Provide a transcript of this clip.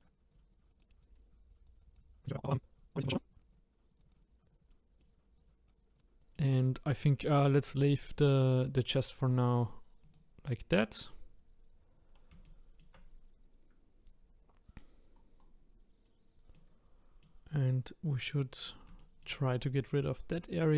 And I think let's leave the chest for now like that. And we should try to get rid of that area.